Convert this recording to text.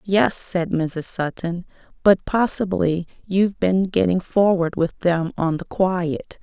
"Yes," said Mrs. Sutton, "but possibly you've been getting forward with them on the quiet.